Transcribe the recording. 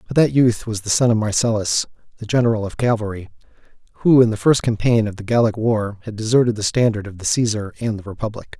But that youth was the son of Marcellus, the general of cavalry, who in the first campaign of the Gallic War had deserted the standard of the Caesar and the Republic.